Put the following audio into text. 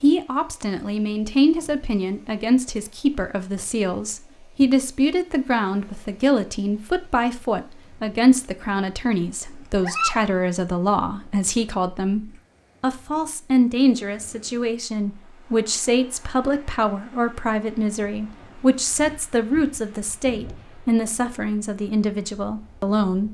He obstinately maintained his opinion against his keeper of the seals. He disputed the ground with the guillotine foot by foot against the crown attorneys, those chatterers of the law, as he called them. A false and dangerous situation, which sates public power or private misery, which sets the roots of the state in the sufferings of the individual alone.